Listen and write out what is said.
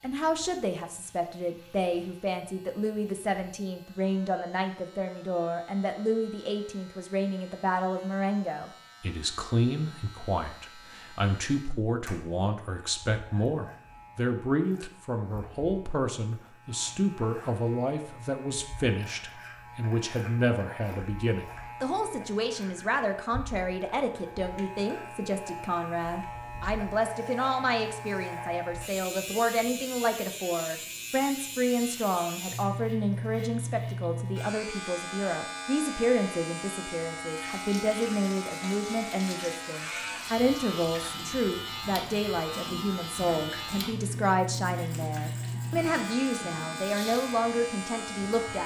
And how should they have suspected it, they who fancied that Louis XVII reigned on the ninth of Thermidor, and that Louis XVIII was reigning at the Battle of Marengo? It is clean and quiet. I am too poor to want or expect more. There breathed from her whole person the stupor of a life that was finished, and which had never had a beginning. The whole situation is rather contrary to etiquette, don't you think? Suggested Conrad. I'm blessed if in all my experience I ever sailed athwart anything like it afore. France, free and strong, had offered an encouraging spectacle to the other peoples of Europe. These appearances and disappearances have been designated as movement and resistance. At intervals, truth, that daylight of the human soul, can be descried shining there. Women have views now. They are no longer content to be looked at